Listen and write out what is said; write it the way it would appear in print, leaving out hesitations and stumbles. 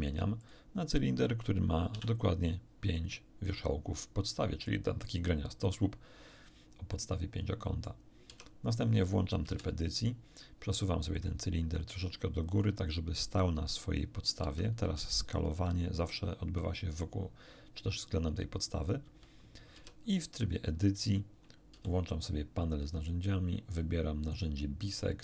zmieniam na cylinder, który ma dokładnie 5 wierzchołków w podstawie, czyli taki graniastosłup o podstawie pięciokąta. Następnie włączam tryb edycji, przesuwam sobie ten cylinder troszeczkę do góry, tak żeby stał na swojej podstawie. Teraz skalowanie zawsze odbywa się wokół, czy też względem tej podstawy. I w trybie edycji włączam sobie panel z narzędziami, wybieram narzędzie Bisect